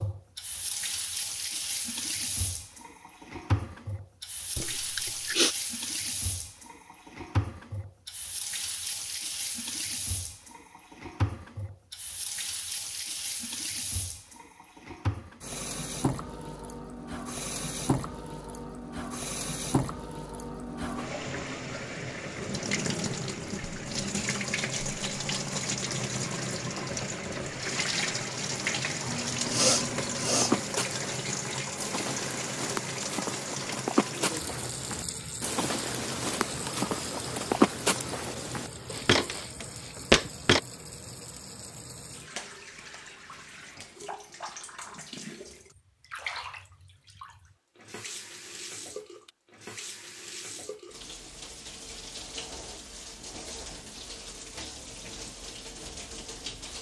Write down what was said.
(no speech)